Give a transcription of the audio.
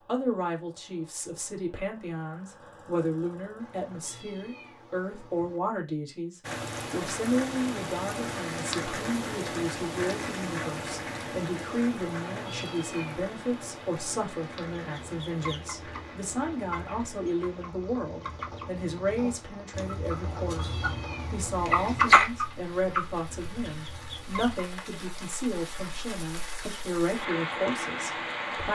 Other rival chiefs of city pantheons, whether lunar, atmospheric, earth, or water deities, were similarly regarded as the supreme deities who ruled the universe and decreed that man should receive benefits or suffer from their acts of vengeance. The sun god also illumined the world, and his rays penetrated every quarter. He saw all things and read the thoughts of men. Nothing could be concealed from Shem's irregular courses.